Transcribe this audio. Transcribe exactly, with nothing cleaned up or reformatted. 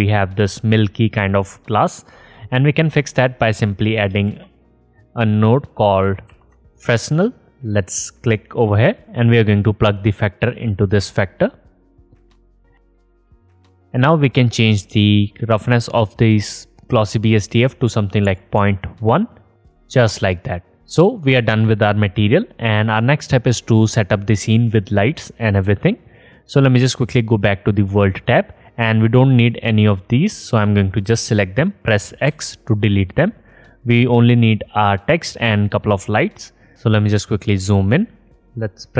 we have this milky kind of class, and we can fix that by simply adding a node called Fresnel. Let's click over here and we are going to plug the factor into this factor. And now we can change the roughness of this glossy B S D F to something like zero point one, just like that. So we are done with our material, and our next step is to set up the scene with lights and everything. So let me just quickly go back to the world tab, and we don't need any of these. So I'm going to just select them, press X to delete them. We only need our text and couple of lights. So let me just quickly zoom in. Let's press